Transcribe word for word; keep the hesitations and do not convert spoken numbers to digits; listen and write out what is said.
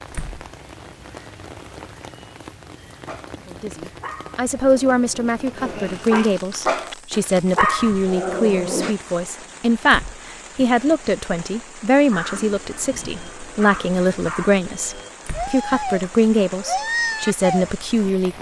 Dizzy. I suppose you are Mister Matthew Cuthbert of Green Gables, she said in a peculiarly clear, sweet voice. In fact, he had looked at twenty, very much as he looked at sixty, lacking a little of the greyness. Matthew Cuthbert of Green Gables, she said in a peculiarly